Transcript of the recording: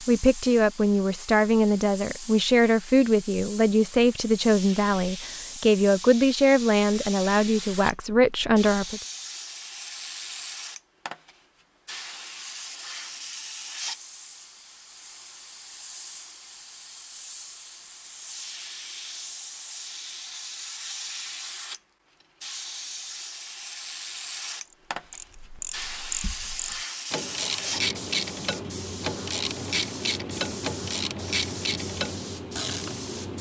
We picked you up when you were starving in the desert. We shared our food with you, led you safe to the chosen valley, gave you a goodly share of land, and allowed you to wax rich under our protection.